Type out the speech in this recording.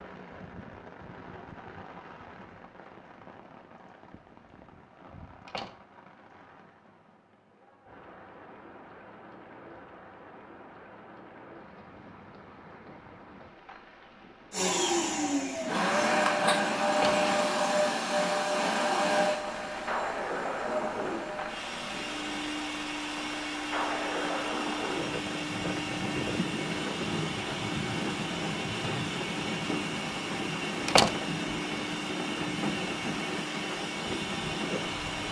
(no speech)